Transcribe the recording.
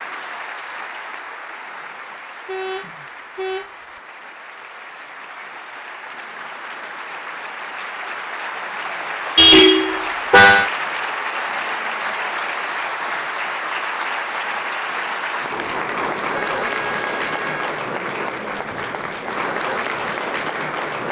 (no speech)